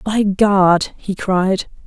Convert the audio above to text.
"By God!" he cried.